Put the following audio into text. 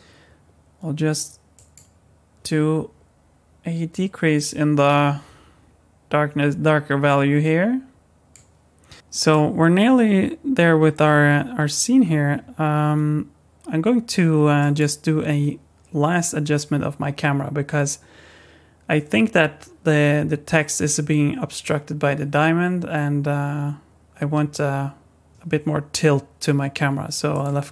I'll just do a decrease in the darker value here. So we're nearly there with our scene here. I'm going to just do a last adjustment of my camera because I think that the text is being obstructed by the diamond, and I want a bit more tilt to my camera. So I